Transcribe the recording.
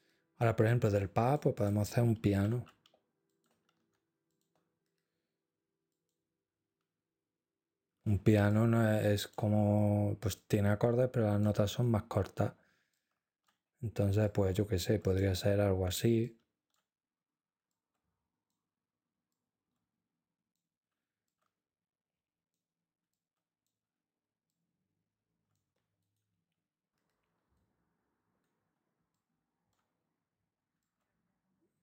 Ahora, por ejemplo, del pad pues podemos hacer un piano. Un piano no es como, pues tiene acordes, pero las notas son más cortas. Entonces, pues yo qué sé, podría ser algo así.